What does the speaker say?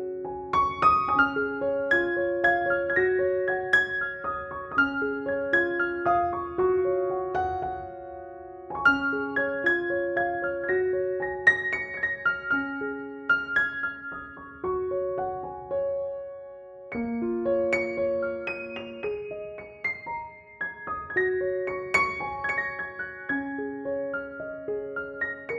(no speech)